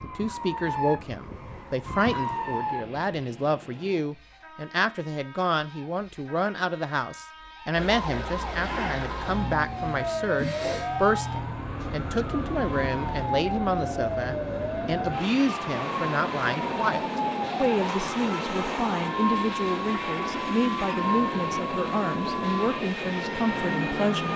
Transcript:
The two speakers woke him. They frightened the poor dear lad in his love for you, and after they had gone he wanted to run out of the house, and I met him just after I had come back from my search, bursting, and took him to my room and laid him on the sofa, and abused him for not lying quiet." The way of the sleeves were fine individual wrinkles made by the movements of her arms and working for his comfort and pleasure.